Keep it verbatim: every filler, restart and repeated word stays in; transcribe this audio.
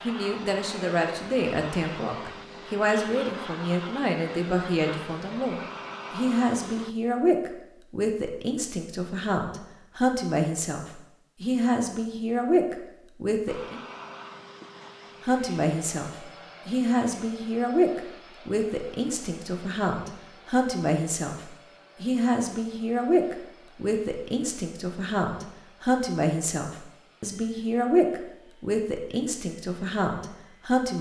He knew that I should arrive today at ten o'clock. He was waiting for me at night at the Barrière de Fontainebleau. He has been here a week, with the instinct of a hound, hunting by himself. He has been here a week, with the hunting by himself. He has been here a week, with the instinct of a hound, hunting by himself. He has been here a week, with the instinct of a hound, hunting by himself. He has been here a week, with the instinct of a hound, hunting